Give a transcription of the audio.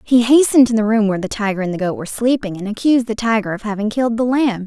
He hastened to the room where the tiger and the goat were sleeping and accused the tiger of having killed the lamb.